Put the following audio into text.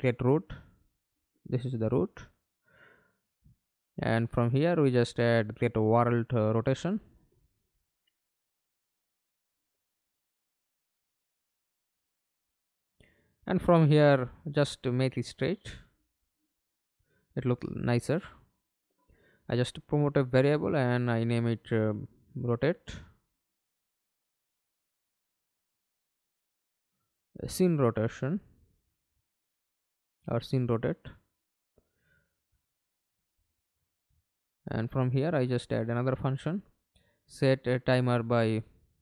create root. This is the root, and from here we just create a world rotation. And from here just to make it straight, it look nicer. I just promote a variable and I name it rotate, scene rotation or scene rotate. And from here I just add another function, set a timer by